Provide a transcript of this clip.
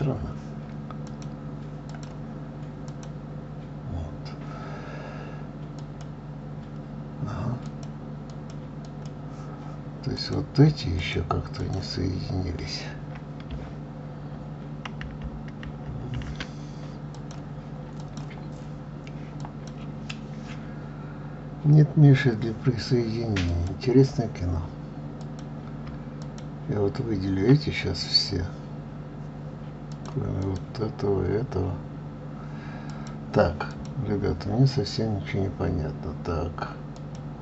От. Ага. То есть вот эти еще как-то не соединились. Нет Миши для присоединения. Интересное кино. Я вот выделю эти сейчас все. Кроме вот этого и этого. Так, ребята, мне совсем ничего не понятно. Так.